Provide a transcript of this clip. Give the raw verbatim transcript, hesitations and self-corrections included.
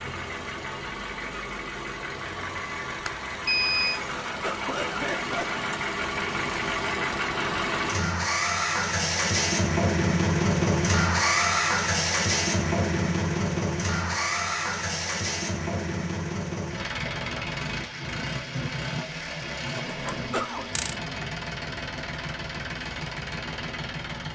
(no speech)